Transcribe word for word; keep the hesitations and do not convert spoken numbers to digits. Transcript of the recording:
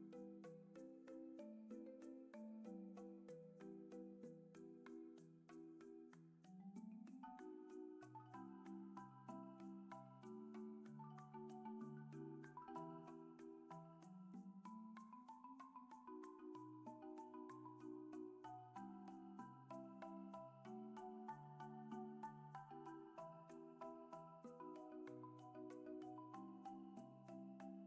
(no speech)